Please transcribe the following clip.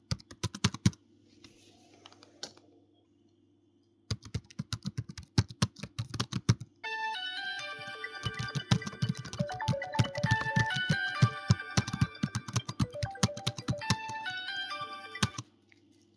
(no speech)